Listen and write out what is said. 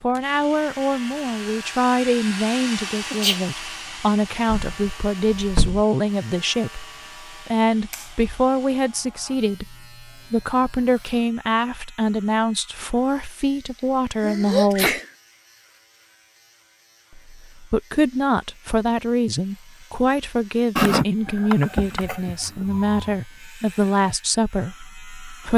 For an hour or more we tried in vain to get rid of it, on account of the prodigious rolling of the ship, and, before we had succeeded, the carpenter came aft and announced 4 feet of water in the hold, but could not, for that reason, quite forgive his incommunicativeness in the matter of the Last Supper.